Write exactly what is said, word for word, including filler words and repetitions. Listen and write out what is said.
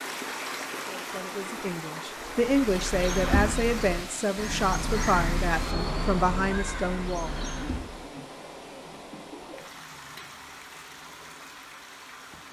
English. The English say that as they advanced, several shots were fired at them from behind the stone wall.